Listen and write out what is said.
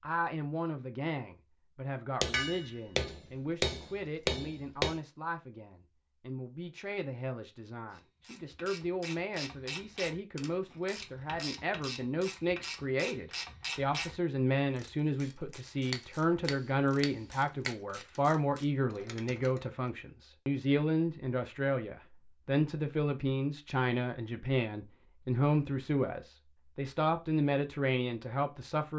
I am one of the gang, but have got religion, and wish to quit it and lead an honest life again, and will betray the hellish design. She disturbed the old man so that he said he could most wish there hadn't ever been no snakes created. The officers and men, as soon as we put to sea, turned to their gunnery and practical work far more eagerly than they go to functions. New Zealand and Australia, then to the Philippines, China, and Japan, and home through Suez. They stopped in the Mediterranean to help the suffering